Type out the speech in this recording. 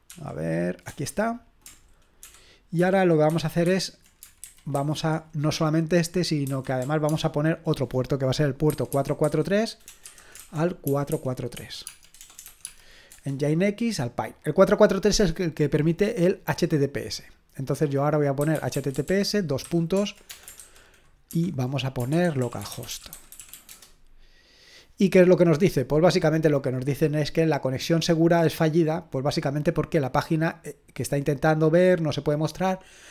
A ver, aquí está. Y ahora lo que vamos a hacer es, vamos a, no solamente este, sino que además vamos a poner otro puerto, que va a ser el puerto 443 al 443. En Nginx al Pi. El 443 es el que permite el HTTPS. Entonces yo ahora voy a poner HTTPS, 2 puntos, y vamos a poner localhost. ¿Y qué es lo que nos dice? Pues básicamente lo que nos dicen es que la conexión segura es fallida, pues básicamente porque la página que está intentando ver no se puede mostrar,